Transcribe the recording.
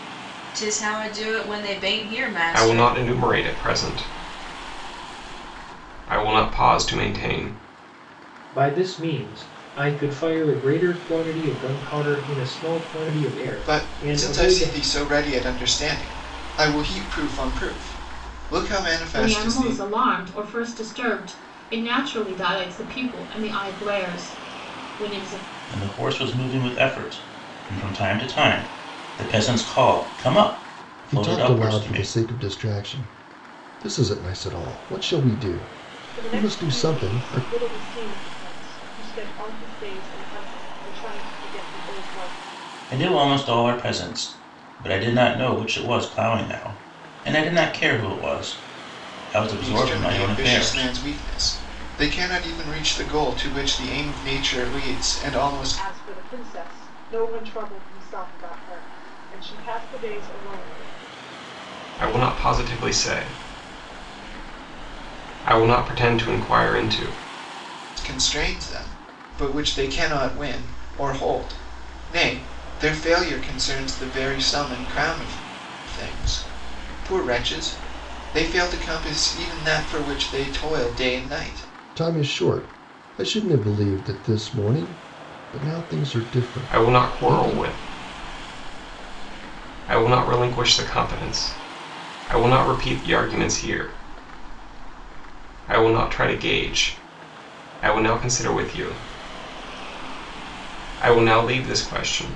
'Tis how I do it when they bain't here, master. I will not enumerate at present. I will not pause to maintain. By this means, I could fire a greater quantity of gunpowder in a small quantity of air. But since I see thee so ready at understanding, I will heap proof on proof. Look how manifest is the animal is alarmed or first disturbed, it naturally dilates the pupil and the eye glares. When it is and the horse was moving with effort, and from time to time, the peasant's call, "Come up!" He talked aloud for the sake of distraction. This isn't nice at all. What shall we do? We must do something. I knew almost all our peasants, but I did not know which it was plowing now, and I did not care who it was. I was absorbed in my own affairs. Man's weakness. They cannot even reach the goal to which the aim of nature leads, and almost... As for the princess, no one troubled himself about her, and she passed the days alone. I will not positively say. I will not pretend to inquire into. Constrains them, but which they cannot win, or hold. Nay, their failure concerns the very sum and crown of things. Poor wretches, they fail to compass even that for which they toil day and night. Time is short. I shouldn't have believed it this morning, but now things are different. I will not quarrel with. I will not relinquish the confidence. I will not repeat the arguments here. I will not try to gauge. I will now consider with you. I will now leave this question.